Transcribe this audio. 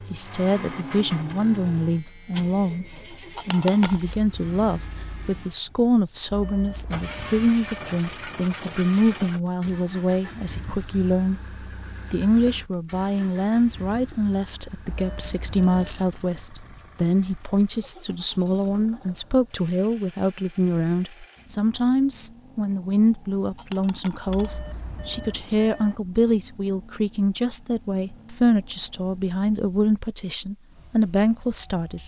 He stared at the vision wonderingly and long, and then he began to laugh with the scorn of soberness and the silliness of drink. Things had been moving while he was away, as he quickly learned. The English were buying lands right and left at the gap 60 miles southwest. Then he pointed to the smaller one and spoke to Hale without looking around. Sometimes, when the wind blew up Lonesome Cove, she could hear Uncle Billy's wheel creaking just that way. A furniture store behind a wooden partition, and the bank was started.